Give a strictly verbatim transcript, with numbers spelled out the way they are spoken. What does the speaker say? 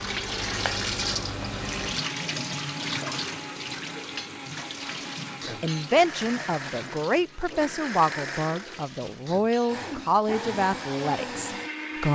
Invention of the great Professor Wogglebug of the Royal College of Athletics.